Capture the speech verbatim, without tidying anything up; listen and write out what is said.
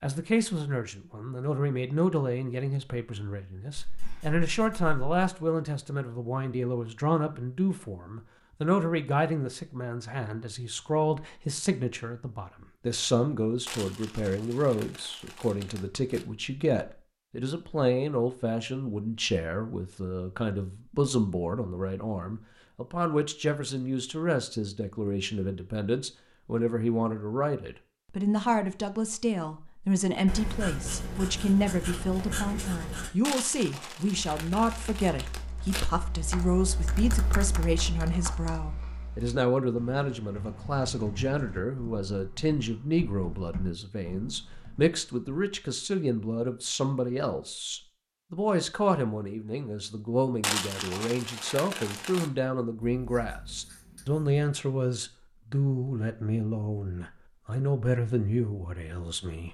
As the case was an urgent one, the notary made no delay in getting his papers in readiness, and in a short time the last will and testament of the wine dealer was drawn up in due form, the notary guiding the sick man's hand as he scrawled his signature at the bottom. This sum goes toward repairing the roads, according to the ticket which you get. It is a plain, old-fashioned wooden chair with a kind of bosom board on the right arm, upon which Jefferson used to rest his Declaration of Independence whenever he wanted to write it. But in the heart of Douglas Dale there is an empty place which can never be filled upon earth. You will see, we shall not forget it. He puffed as he rose with beads of perspiration on his brow. It is now under the management of a classical janitor who has a tinge of Negro blood in his veins, mixed with the rich Castilian blood of somebody else. The boys caught him one evening as the gloaming began to arrange itself and threw him down on the green grass. His only answer was, "Do let me alone. I know better than you what ails me."